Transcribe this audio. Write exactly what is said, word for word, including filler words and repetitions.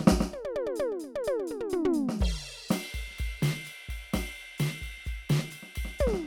(no speech)